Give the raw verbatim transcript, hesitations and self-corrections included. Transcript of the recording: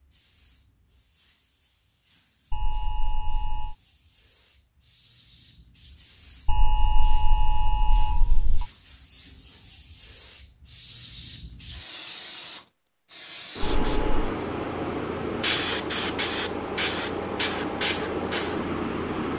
(no speech)